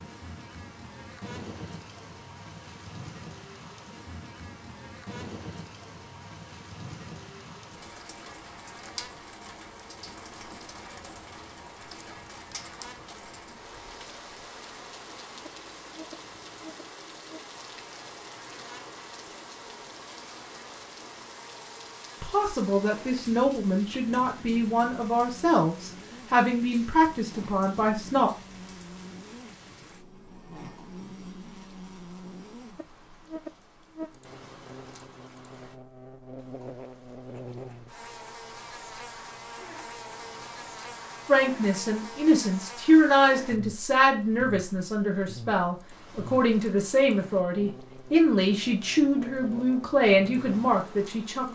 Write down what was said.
Possible that this nobleman should not be one of ourselves, having been practised upon by Snob. Frankness and innocence tyrannized into sad nervousness under her spell, according to the same authority. Inly she chewed her blue clay, and you could mark that she chuckled.